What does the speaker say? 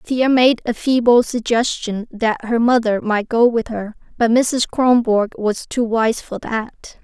Thea made a feeble suggestion that her mother might go with her, but Mrs. Kronborg was too wise for that.